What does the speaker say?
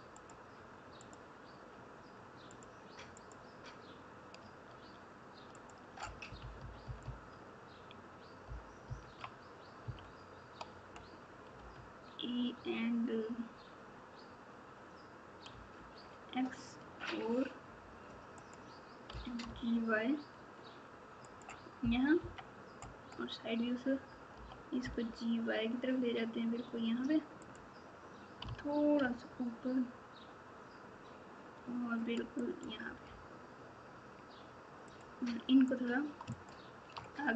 A and X और GY यहाँ, और साइड व्यू से इसको GY की तरफ ले जाते हैं, बिल्कुल यहाँ पे थोड़ा सा ऊपर और बिल्कुल यहाँ पे, इनको थोड़ा